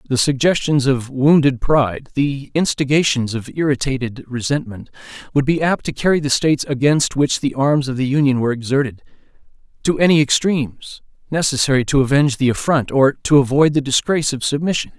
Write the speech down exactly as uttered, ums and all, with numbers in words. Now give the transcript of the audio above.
the suggestions of wounded pride, the instigations of irritated resentment, would be apt to carry the states against which the arms of the Union were exerted to any extremes necessary to avenge the affront or to avoid the disgrace of submission.